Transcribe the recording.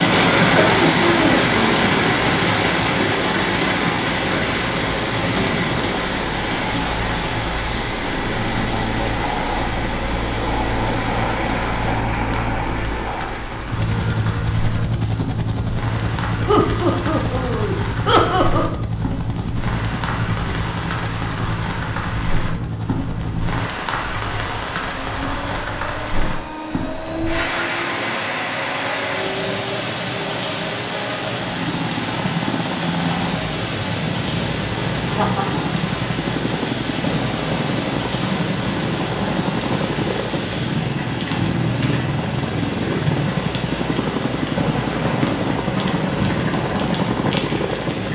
(no speech)